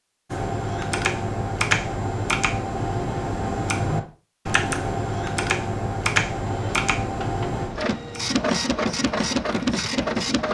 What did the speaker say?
(no speech)